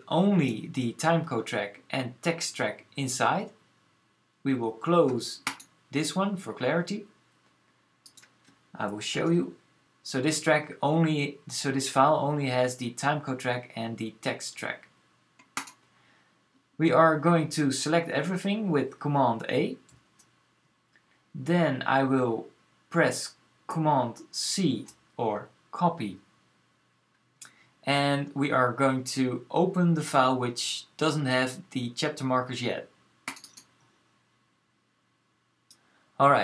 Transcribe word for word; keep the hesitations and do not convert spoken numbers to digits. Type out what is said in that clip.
only the timecode track and text track inside. We will close this one for clarity. I will show you. So this track only, so this file only has the timecode track and the text track. We are going to select everything with Command A. Then I will press Command C or copy. And we are going to open the file which doesn't have the chapter markers yet.